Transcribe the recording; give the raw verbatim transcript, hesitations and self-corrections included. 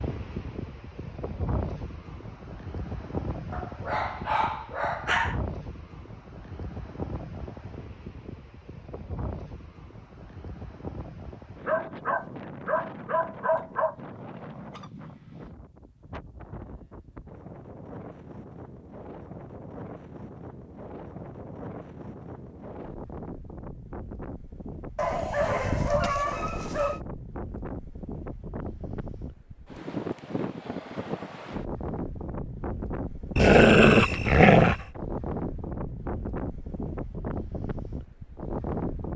(no speech)